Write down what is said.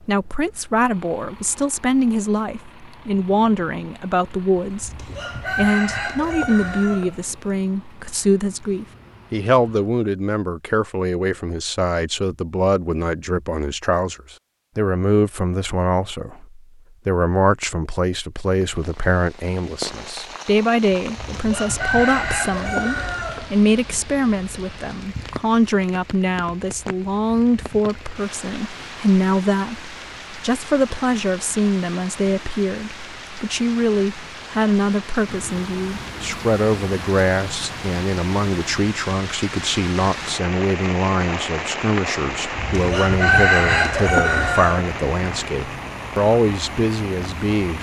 Now Prince Ratibor was still spending his life in wandering about the woods, and not even the beauty of the spring could soothe his grief. He held the wounded member carefully away from his side so that the blood would not drip on his trousers. They were moved from this one also. They were marched from place to place with apparent aimlessness. Day by day, the princess pulled up some of them and made experiments with them, conjuring up now this longed-for person, and now that, just for the pleasure of seeing them as they appeared. But she really had another purpose in view. Spread over the grass and in among the tree trunks, he could see knots and waving lines of skirmishers who were running hither and thither and firing at the landscape. They're always busy as bees,